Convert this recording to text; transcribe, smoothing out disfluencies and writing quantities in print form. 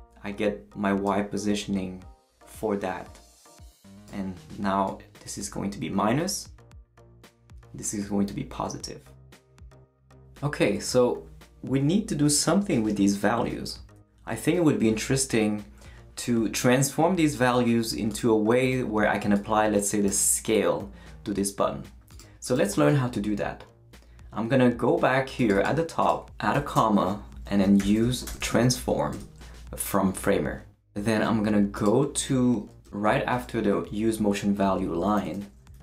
I get my Y positioning for that. And now this is going to be minus, this is going to be positive. Okay, so we need to do something with these values. I think it would be interesting to transform these values into a way where I can apply, let's say, the scale to this button. So let's learn how to do that. I'm gonna go back here at the top, add a comma, and then use transform from Framer. Then I'm gonna go to right after the use motion value line,